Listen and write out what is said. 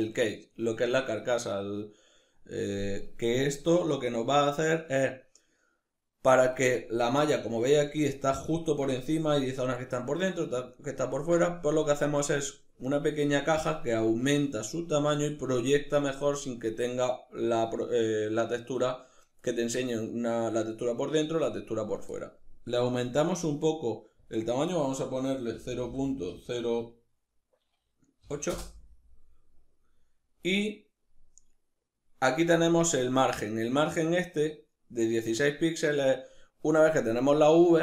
el cage, lo que es la carcasa, que esto lo que nos va a hacer es para que la malla, como veis aquí, está justo por encima y hay zonas que están por dentro, otras que están por fuera, pues lo que hacemos es una pequeña caja que aumenta su tamaño y proyecta mejor sin que tenga la textura que te enseñe la textura por dentro, la textura por fuera. Le aumentamos un poco el tamaño, vamos a ponerle 0.08 y aquí tenemos el margen. El margen este de 16 píxeles, una vez que tenemos la V,